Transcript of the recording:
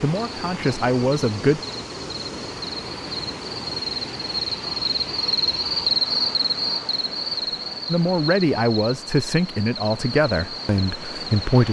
the more conscious I was of good the more ready I was to sink in it altogether. And in point of